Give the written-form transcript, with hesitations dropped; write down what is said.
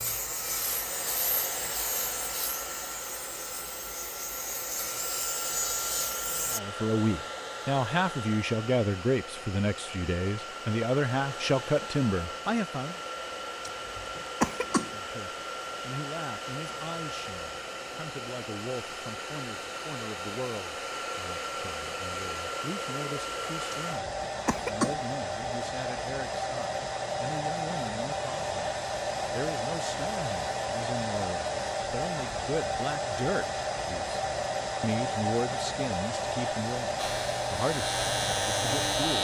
For a week. Now half of you shall gather grapes for the next few days, and the other half shall cut timber. I have fun. And he laughed, and his eyes shone, hunted like a wolf from corner to corner of the world. Luke noticed two strangers, an old man who sat at Eric's side, and a young woman on the coffin. There is no stone here, as in Norway, but only good black dirt. Meat and wore the skins to keep them warm. The hardest part was to get fuel.